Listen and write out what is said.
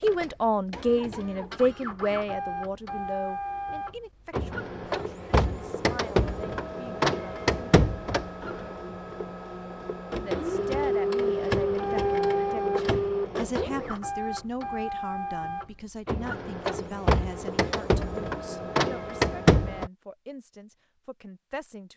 He went on, gazing in a vacant way at the water below, an ineffectual smile playing feebly about his lips, then stared at me as I went back into the temperature. As it happens, there is no great harm done, because I do not think Isabella has any heart to lose. No respected man, for instance, for confessing to